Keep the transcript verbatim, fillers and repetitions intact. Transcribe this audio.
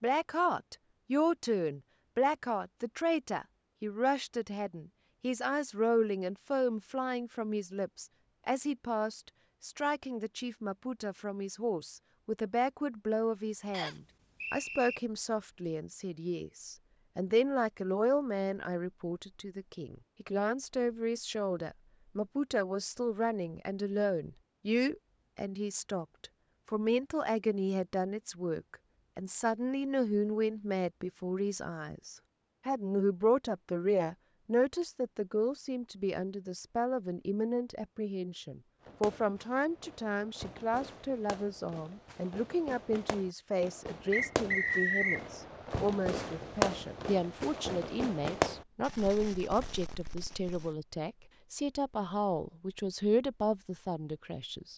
"Blackheart, your turn, Blackheart the traitor!" He rushed at Hadden, his eyes rolling and foam flying from his lips, as he passed, striking the Chief Maputa from his horse with a backward blow of his hand. I spoke him softly and said yes, and then like a loyal man I reported to the king. He glanced over his shoulder. Maputa was still running and alone. "You," and he stopped, for mental agony had done its work, and suddenly Nahoon went mad before his eyes. Hadden, who brought up the rear, noticed that the girl seemed to be under the spell of an imminent apprehension, for from time to time she clasped her lover's arm, and looking up into his face addressed him with vehemence, almost with passion. The unfortunate inmates, not knowing the object of this terrible attack, set up a howl which was heard above the thunder crashes.